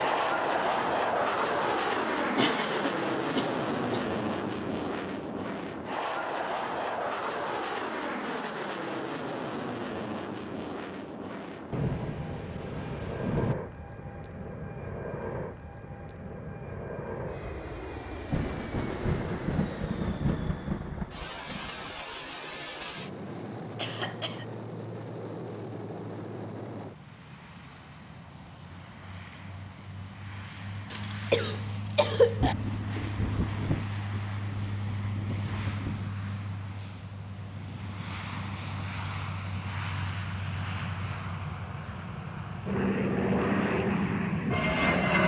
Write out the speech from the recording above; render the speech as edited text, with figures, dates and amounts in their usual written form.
(no speech)